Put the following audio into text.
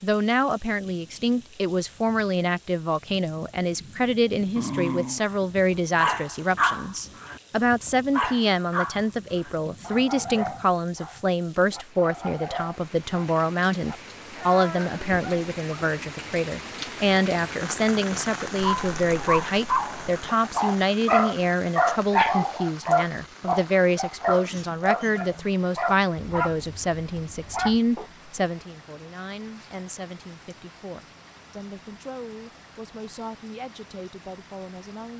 Though now apparently extinct, it was formerly an active volcano and is credited in history with several very disastrous eruptions. About 7 p.m. on the 10th of April, 3 distinct columns of flame burst forth near the top of the Tomboro Mountain, all of them apparently within the verge of the crater. And after ascending separately to a very great height, their tops united in the air in a troubled, confused manner. Of the various explosions on record, the 3 most violent were those of 1716, 1749, and 1754. Then the control was most certainly agitated by the foreigners' announcement